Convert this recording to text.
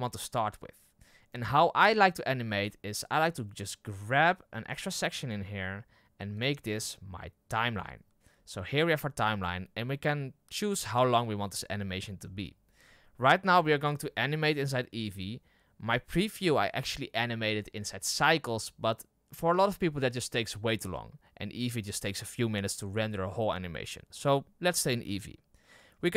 want to start with. And how I like to animate is I like to just grab an extra section in here and make this my timeline. So here we have our timeline, and we can choose how long we want this animation to be. Right now we are going to animate inside Eevee. My preview I actually animated inside cycles, but for a lot of people that just takes way too long. And Eevee just takes a few minutes to render a whole animation. So let's stay in Eevee.